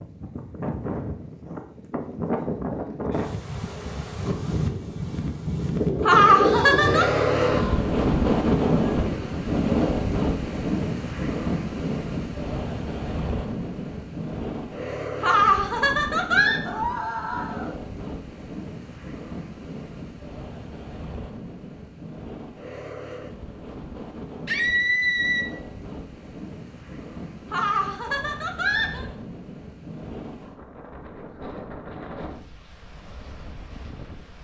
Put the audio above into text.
(no speech)